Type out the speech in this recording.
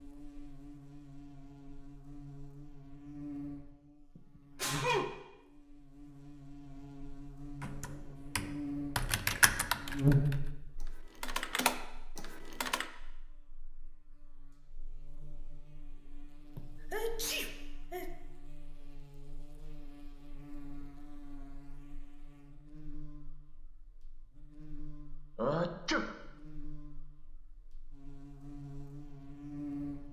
(no speech)